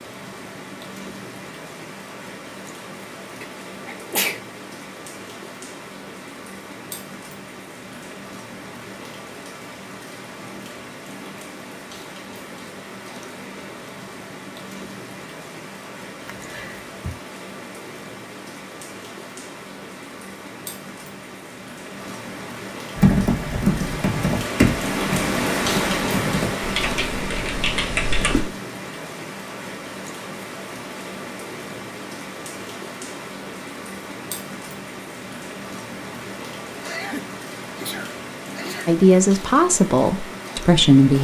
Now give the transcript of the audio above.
Ideas as possible, expression and behavior.